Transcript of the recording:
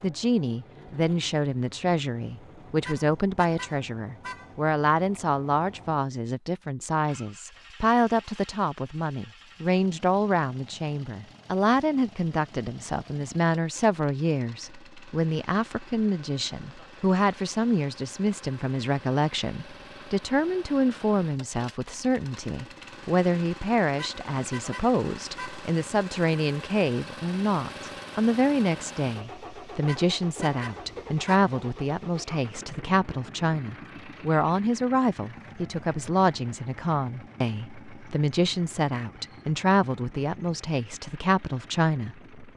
The genie then showed him the treasury, which was opened by a treasurer, where Aladdin saw large vases of different sizes, piled up to the top with money, ranged all round the chamber. Aladdin had conducted himself in this manner several years, when the African magician, who had for some years dismissed him from his recollection, determined to inform himself with certainty whether he perished, as he supposed, in the subterranean cave or not. On the very next day, the magician set out and traveled with the utmost haste to the capital of China, where on his arrival he took up his lodgings in a khan. The magician set out and traveled with the utmost haste to the capital of China,